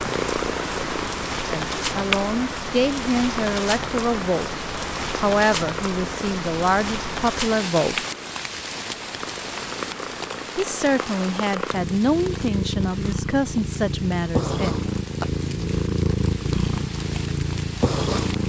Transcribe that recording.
alone gave him her electoral vote. However, he received the largest popular vote. He certainly had no intention of discussing such matters then.